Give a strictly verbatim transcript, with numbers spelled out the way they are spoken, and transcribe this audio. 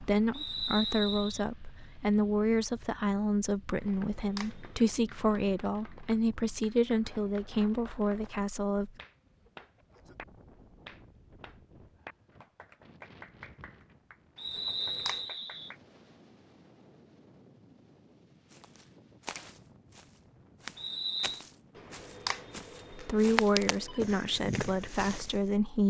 Then Arthur rose up, and the warriors of the islands of Britain with him, to seek for Adol, and they proceeded until they came before the castle of Three warriors could not shed blood faster than he.